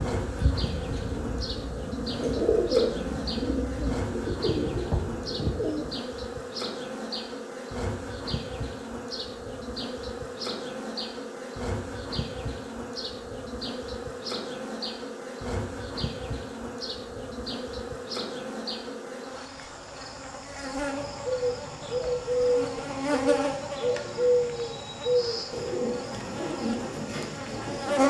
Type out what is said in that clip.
(no speech)